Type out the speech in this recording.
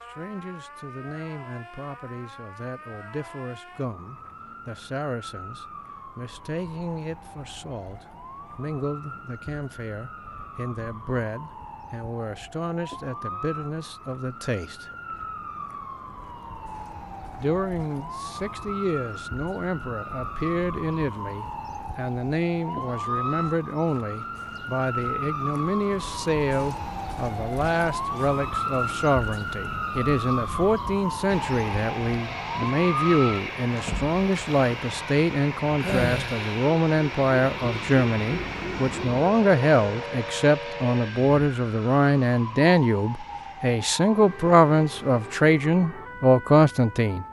Strangers to the name and properties of that odoriferous gum, the Saracens, mistaking it for salt, mingled the camphor in their bread, and were astonished at the bitterness of the taste. During 60 years, no emperor appeared in Italy, and the name was remembered only by the ignominious sale of the last relics of sovereignty. It is in the 14th century that we may view in the strongest light the state and contrast of the Roman Empire of Germany, which no longer held, except on the borders of the Rhine and Danube, a single province of Trajan or Constantine.